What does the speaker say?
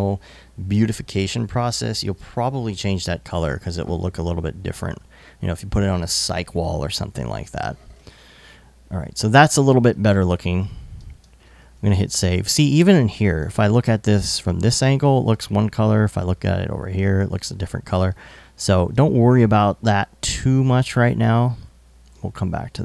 beautification process, you'll probably change that color because it will look a little bit different. You know, if you put it on a cyc wall or something like that. All right, so that's a little bit better looking. I'm going to hit save. See, even in here, if I look at this from this angle, it looks one color. If I look at it over here, it looks a different color. So don't worry about that too much right now. We'll come back to